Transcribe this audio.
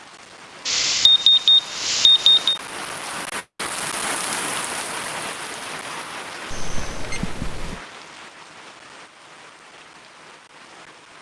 (no speech)